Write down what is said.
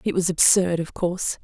It was absurd, of course.